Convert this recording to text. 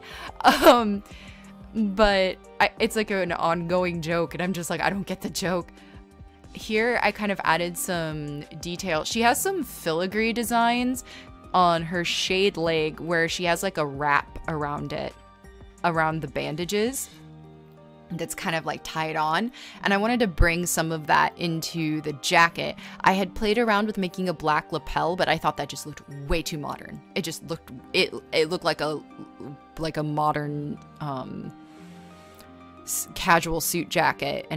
But it's like an ongoing joke, and I'm just like, I don't get the joke. Here, I kind of added some detail. She has some filigree designs on her shade leg where she has like a wrap around it, around the bandages, that's kind of like tied on, and I wanted to bring some of that into the jacket. I had played around with making a black lapel, but I thought that just looked way too modern. It just looked, it looked like a modern casual suit jacket, and